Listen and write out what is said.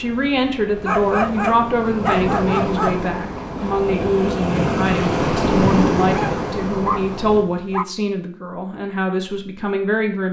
She re-entered at the door. He dropped over the bank and made his way back, among the ooze and the hiding place, to Morton Lightfoot, to whom he told what he had seen of the girl, and how this was becoming very grim